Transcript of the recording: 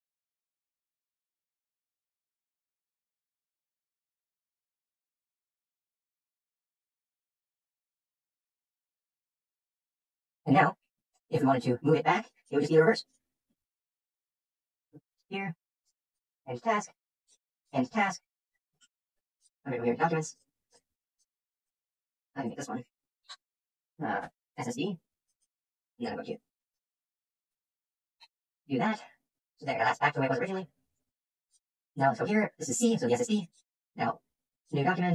And now, if we wanted to move it back, it would just be the reverse. Here, and task, and task. I'm going to go here, documents. I'm going to make this one SSD. And then I'm going to do that. So there, that's back to the way it was originally. Now let's go here. This is C, so the SSD. Now, new document.